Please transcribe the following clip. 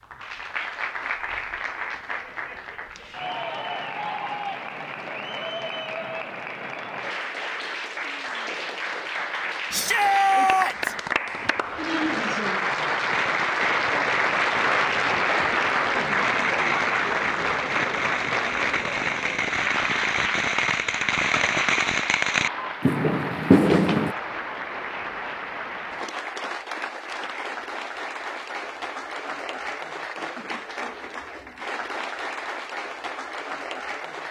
(no speech)